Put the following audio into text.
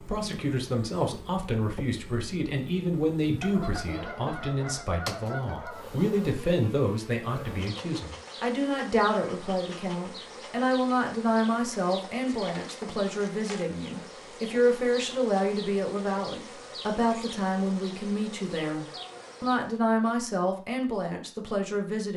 Prosecutors themselves often refuse to proceed, and even when they do proceed, often in spite of the law, really defend those they ought to be accusing. I do not doubt it, replied the Count, and I will not deny myself and Blanche the pleasure of visiting you, if your affairs should allow you to be at La Vallée, about the time when we can meet you there. I will not deny myself and Blanche the pleasure of visiting